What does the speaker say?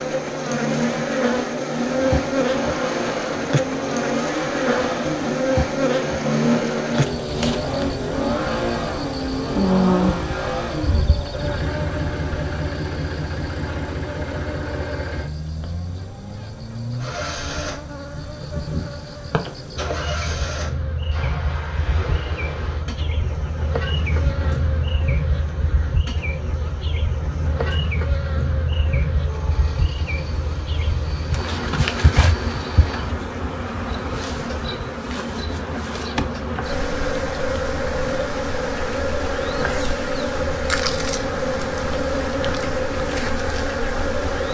(no speech)